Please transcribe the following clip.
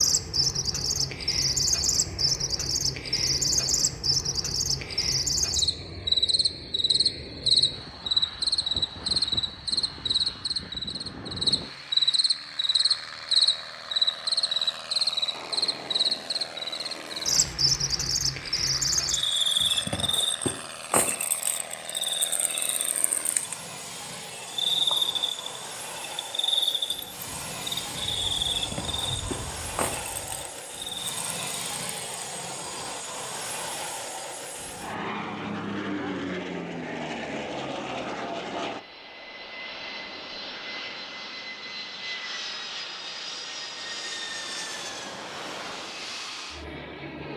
(no speech)